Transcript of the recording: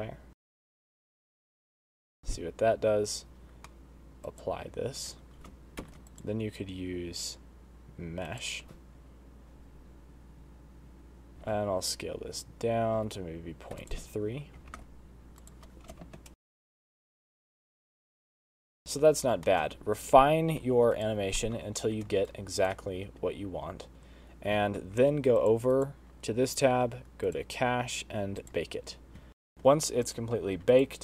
See what that does. Apply this. Then you could use mesh. And I'll scale this down to maybe 0.3. So that's not bad. Refine your animation until you get exactly what you want. And then go over to this tab, go to cache, and bake it. Once it's completely baked,